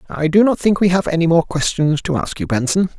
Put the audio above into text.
I do not think we have any more questions to ask you, Benson.